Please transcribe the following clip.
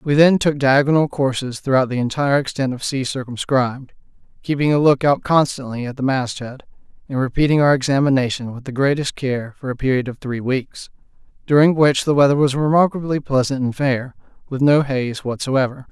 We then took diagonal courses throughout the entire extent of sea circumscribed, keeping a lookout constantly at the masthead, and repeating our examination with the greatest care for a period of 3 weeks, during which the weather was remarkably pleasant and fair, with no haze whatsoever.